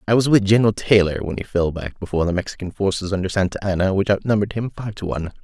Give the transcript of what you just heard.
I was with General Taylor when he fell back before the Mexican forces under Santa Anna, which outnumbered him 5-1.